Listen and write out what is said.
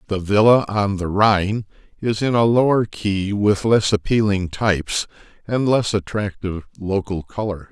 The Villa on the Rhine is in a lower key with less appealing types and less attractive local color.